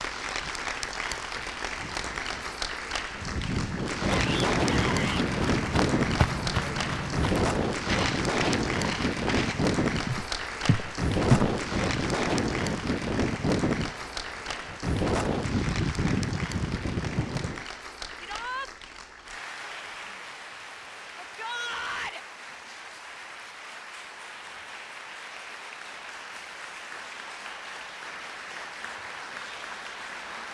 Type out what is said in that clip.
(no speech)